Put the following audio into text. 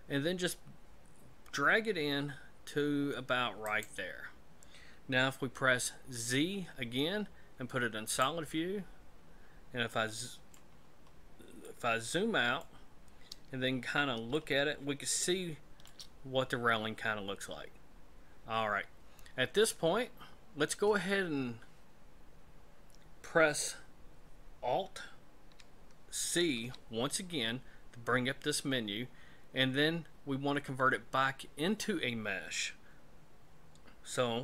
and then just drag it in to about right there. Now if we press Z again and put it in solid view, and if I zoom out and then kind of look at it, we can see what the railing kind of looks like. Alright, at this point let's go ahead and press Alt C once again to bring up this menu, and then we want to convert it back into a mesh. So